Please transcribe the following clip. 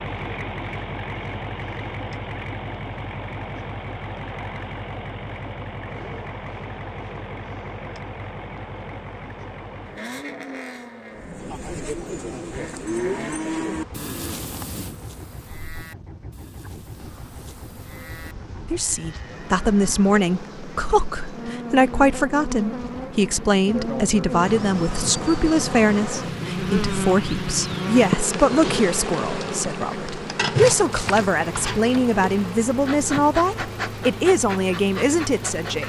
See Fathom this morning. Cook! And I'd quite forgotten, he explained as he divided them with scrupulous fairness into 4 heaps. Yes, but look here, Squirrel, said Robert. You're so clever at explaining about invisibleness and all that. It is only a game, isn't it? Said Jake.